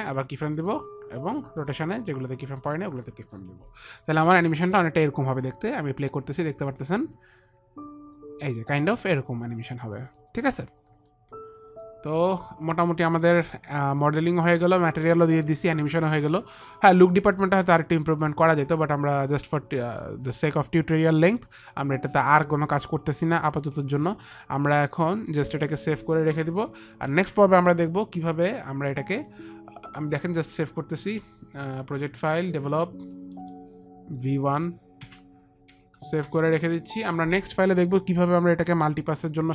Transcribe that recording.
আবার কি ফ্রেম দেবো এবং রোটেশনে যেগুলোতে কি ফ্রেম পড়ে না ওগুলোতে কি ফ্রেম দেবো। তাহলে আমার অ্যানিমেশনটা অনেকটা এরকম হবে দেখতে। আমি প্লে করতেছি, দেখতে পারতেছেন এই যে কাইন্ড অফ এরকম অ্যানিমেশন হবে, ঠিক আছে। তো মোটামুটি আমাদের মডেলিং হয়ে গেল, ম্যাটেরিয়ালও দিয়ে দিছি, অ্যানিমেশনও হয়ে গেল। হ্যাঁ, লুক ডিপার্টমেন্টে হয়তো আরেকটু ইম্প্রুভমেন্ট করা যেত, বাট আমরা just for the sake of tutorial length আমরা এটাতে আর কোনো কাজ করতেছি না আপাততর জন্য। আমরা এখন জাস্ট এটাকে সেভ করে রেখে দিব, আর নেক্সট পর্বে আমরা দেখব কীভাবে আমরা এটাকে, আমি দেখেন জাস্ট সেভ করতেছি, project file develop V1 save করে রেখে দিচ্ছি। আমরা নেক্সট ফাইলে দেখব কীভাবে আমরা এটাকে মাল্টিপাসের জন্য